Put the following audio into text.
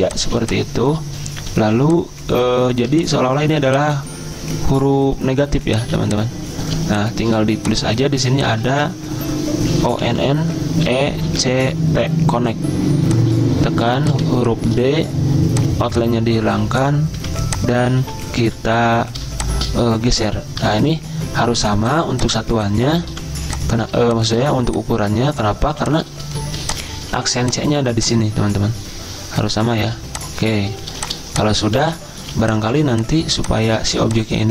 ya, seperti itu. Lalu jadi seolah-olah ini adalah huruf negatif ya teman-teman. Nah, tinggal ditulis aja di sini ada ONNECT connect. Tekan huruf D, outline-nya dihilangkan dan kita geser. Nah, ini harus sama untuk satuannya. Maksudnya untuk ukurannya. Kenapa? Karena aksen C-nya ada di sini, teman-teman. Harus sama ya. Oke. Kalau sudah, barangkali nanti supaya si objeknya ini